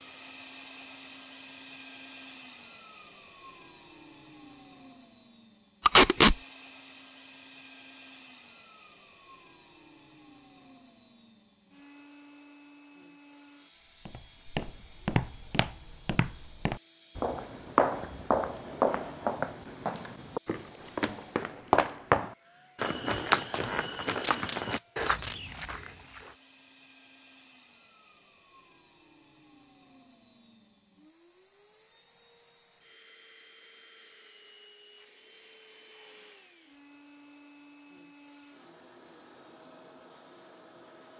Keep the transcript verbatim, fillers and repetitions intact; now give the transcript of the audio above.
(no speech)